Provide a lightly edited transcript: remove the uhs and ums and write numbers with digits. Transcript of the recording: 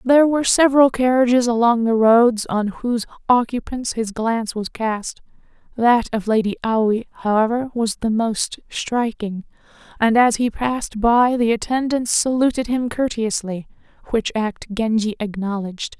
There were several carriages along the roads on whose occupants his glance was cast. That of Lady Aoi, however, was the most striking, and as he passed by the attendants saluted him courteously, which act Genji acknowledged.